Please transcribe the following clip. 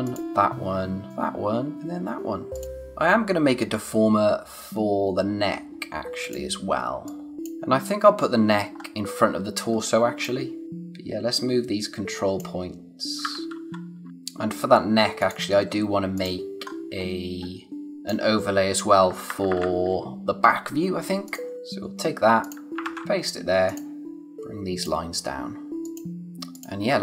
that one, and then that one. I am going to make a deformer for the neck, actually, as well. And I think I'll put the neck in front of the torso, actually. But yeah, let's move these control points. And for that neck, actually, I do want to make an overlay as well for the back view, I think. So we'll take that, paste it there, bring these lines down. And yeah,